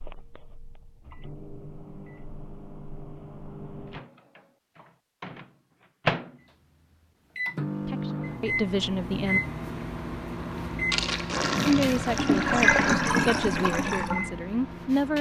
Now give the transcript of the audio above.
Division of the secondary sexual characters, such as we are here considering, never